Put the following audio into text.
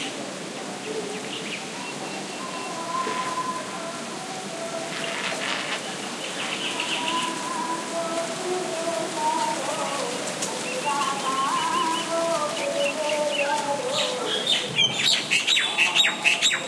(no speech)